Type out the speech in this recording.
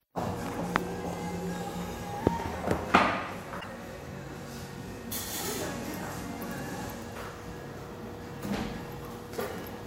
(no speech)